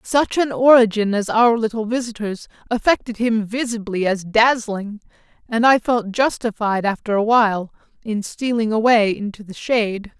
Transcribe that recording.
Such an origin as our little visitor's affected him visibly as dazzling, and I felt justified after a while in stealing away into the shade.